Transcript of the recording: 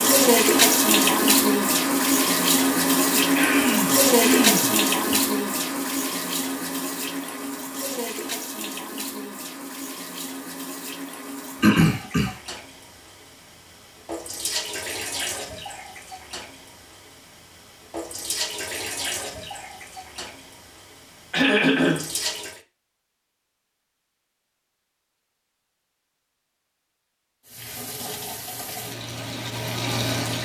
(no speech)